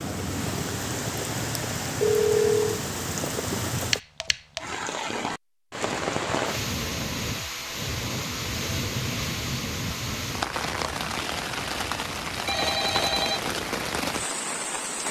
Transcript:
(no speech)